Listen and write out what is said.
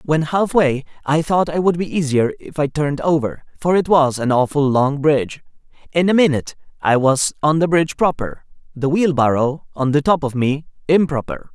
When halfway, I thought it would be easier if I turned over, for it was an awful long bridge. In a minute, I was on the bridge proper, the wheelbarrow on the top of me improper.